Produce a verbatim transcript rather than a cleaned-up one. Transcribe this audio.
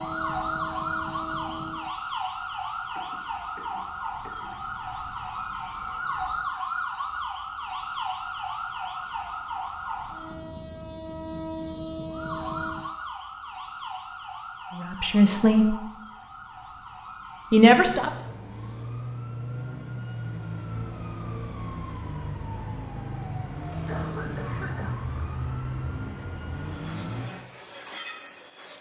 Rapturously, you never stop.